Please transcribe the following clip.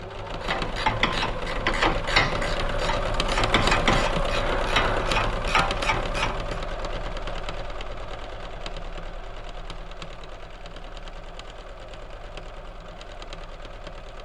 (no speech)